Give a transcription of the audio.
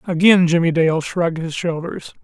Again, Jimmie Dale shrugged his shoulders.